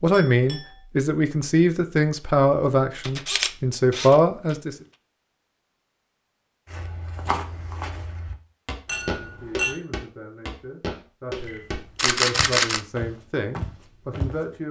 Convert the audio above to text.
What I mean is that we conceive the thing's power of action insofar as this... the agreement of their nature, that is, we both loving the same thing, but in virtue